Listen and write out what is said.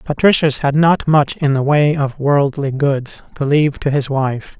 Patricius had not much in the way of worldly goods to leave to his wife,